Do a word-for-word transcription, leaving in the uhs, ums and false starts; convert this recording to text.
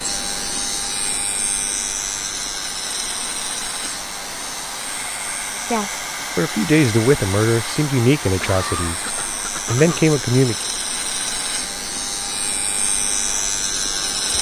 Yes. For a few days, the Wither murder seemed unique in atrocities, and then came a community.